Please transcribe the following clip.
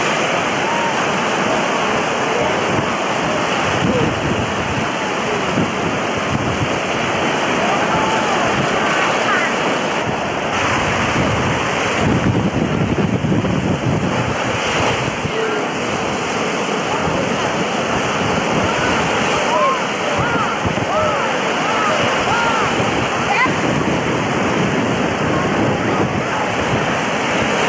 (no speech)